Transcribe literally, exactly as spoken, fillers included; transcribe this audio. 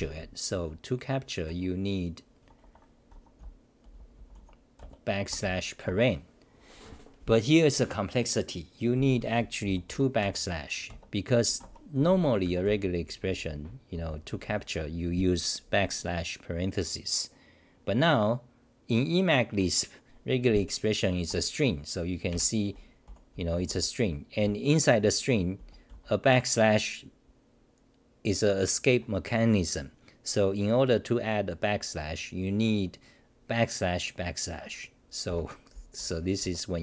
it. So to capture, you need backslash paren. But here's the complexity. You need actually two backslash, because normally a regular expression, you know, to capture, you use backslash parentheses. But now in Emacs, regular expression is a string, so you can see, you know, it's a string, and inside the string, a backslash is an escape mechanism. So in order to add a backslash, you need backslash backslash. So, so this is when